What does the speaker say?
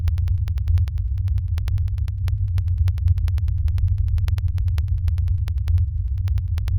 (no speech)